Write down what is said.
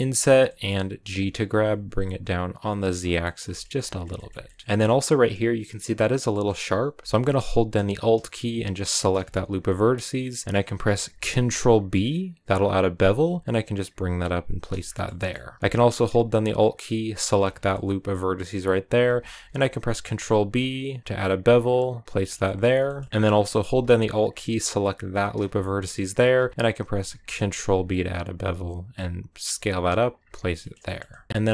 inset and G to grab, bring it down on the Z-axis just a little bit. And then also right here, you can see that is a little sharp. So I'm going to hold down the Alt key and just select that loop of vertices, and I can press Ctrl B, that'll add a bevel, and I can just bring that up and place that there. I can also hold down the Alt key, select that loop of vertices right there, and I can press Ctrl B to add a bevel, place that there, and then also hold down the Alt key, select that loop of vertices there, and I can press Ctrl B to add a bevel and scale that up, place it there. And then